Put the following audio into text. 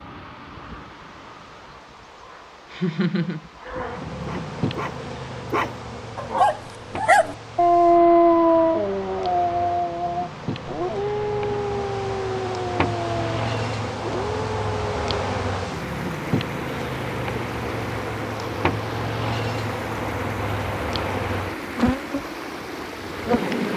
(no speech)